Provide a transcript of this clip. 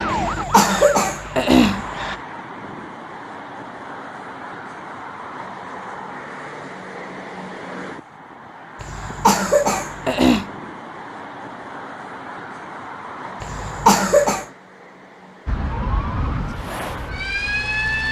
(no speech)